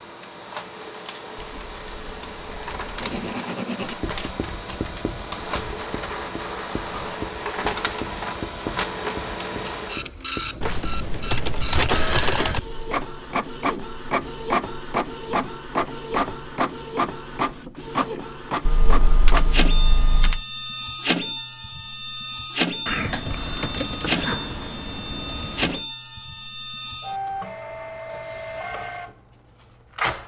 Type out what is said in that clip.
(no speech)